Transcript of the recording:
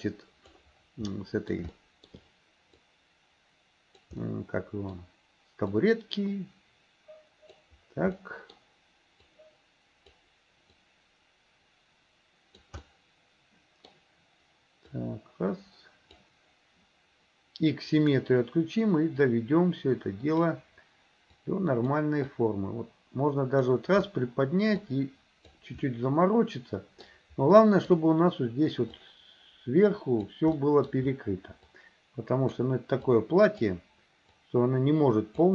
с этой, как его, с табуретки. Так. Так, раз. И к симметрию отключим и доведем все это дело до нормальной формы. Вот можно даже вот раз приподнять и чуть-чуть заморочиться. Но главное, чтобы у нас вот здесь вот сверху все было перекрыто. Потому что это такое платье, что оно не может полностью